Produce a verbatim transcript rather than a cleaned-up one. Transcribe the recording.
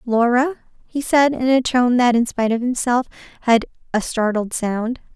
"Laura?" he said in a tone that, in spite of himself, had a startled sound.